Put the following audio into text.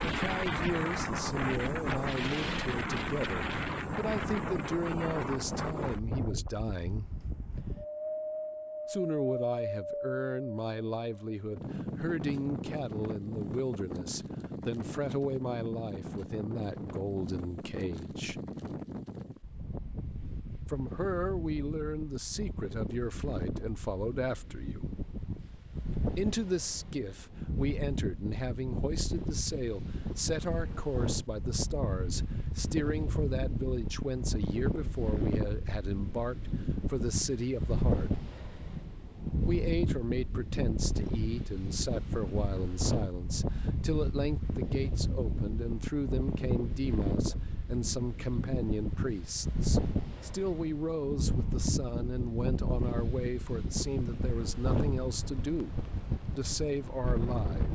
5 years the Seigneur and I lived here together, but I think that during all this time he was dying. Sooner would I have earned my livelihood herding cattle in the wilderness than fret away my life within that golden cage. From her we learned the secret of your flight and followed after you. Into the skiff we entered, and having hoisted the sail, set our course by the stars, steering for that village whence a year before we had embarked for the City of the Heart. We ate or made pretence to eat, and sat for a while in silence, till at length the gates opened, and through them came Demas and some companion priests. Still we rose with the sun and went on our way, for it seemed that there was nothing else to do, to save our lives.